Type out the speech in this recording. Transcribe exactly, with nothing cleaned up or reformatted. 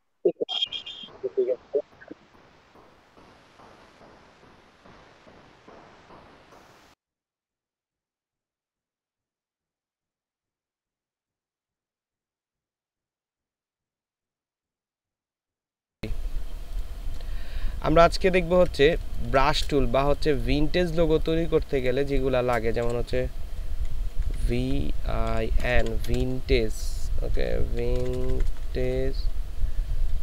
ठीक है। আমরা আজকে দেখব হচ্ছে ব্রাশ টুল বা হচ্ছে ভিনটেজ লোগো তৈরি করতে গেলে যেগুলো লাগে, যেমন হচ্ছে V I N vintage, okay vintage